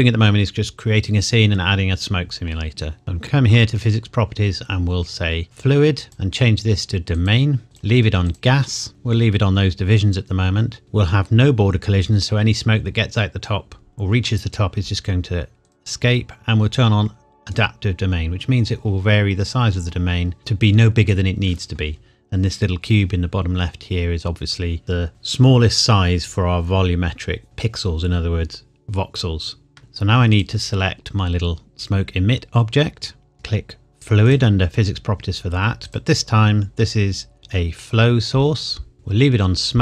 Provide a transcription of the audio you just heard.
At the moment is just creating a scene and adding a smoke simulator. I'm come here to physics properties and we'll say fluid and change this to domain. Leave it on gas. We'll leave it on those divisions at the moment. We'll have no border collisions, so any smoke that gets out the top or reaches the top is just going to escape, and we'll turn on adaptive domain, which means it will vary the size of the domain to be no bigger than it needs to be. And this little cube in the bottom left here is obviously the smallest size for our volumetric pixels, in other words, voxels. So now I need to select my little smoke emit object, click fluid under physics properties for that, but this time this is a flow source. We'll leave it on smoke.